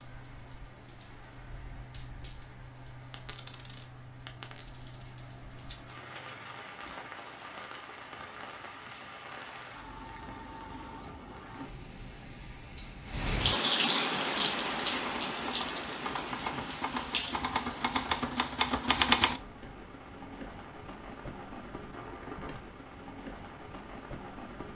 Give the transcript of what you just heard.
(no speech)